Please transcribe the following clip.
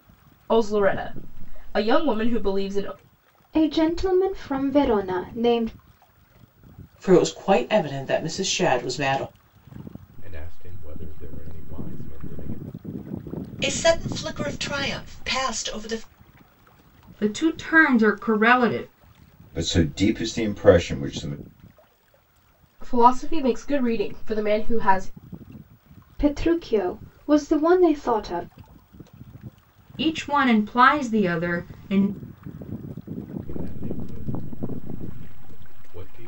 Osloretta. A young woman who believes in... A gentleman from Verona named... For it was quite evident that Mrs. Shadd was mad. And asked him whether there were any wise men living in... A sudden flicker of triumph passed over the... The two terms are correlative. But so deep is the impression which the... Philosophy makes good reading for the man who has... Petruchio was the one they thought of. Each one implies the other, and...